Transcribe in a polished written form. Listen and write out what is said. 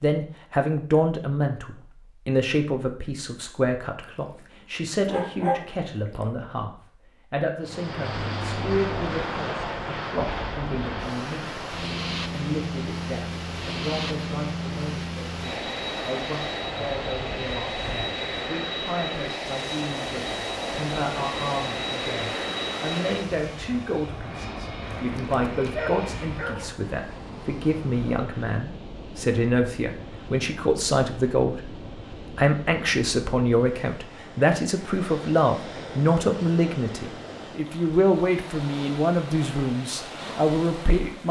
Then, having donned a mantle in the shape of a piece of square-cut cloth, she set a huge kettle upon the hearth, and at the same time squared with a cloth hanging upon the meat, and lifted it down, as long as like the moonstone, as one prepared over the arm. We quiet us by being together, and about our arms together, and laying down 2 gold pieces. You can buy both gods and geese with that. Forgive me, young man, said Oenothea, when she caught sight of the gold. I am anxious upon your account. That is a proof of love, not of malignity. If you will wait for me in one of these rooms, I will repay